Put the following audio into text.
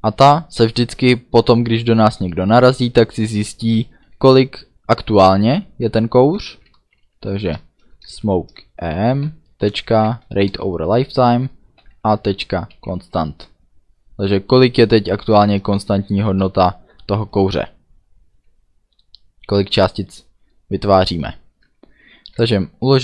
A ta se vždycky potom, když do nás někdo narazí, tak si zjistí, kolik aktuálně je ten kouř. Takže smoke.em.rate over lifetime a .constant. Takže kolik je teď aktuálně konstantní hodnota toho kouře. Kolik částic vytváříme. Takže uložíme